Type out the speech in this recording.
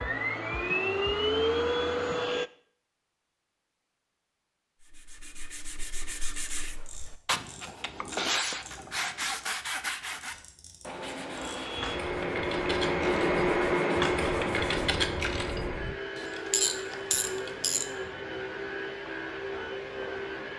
(no speech)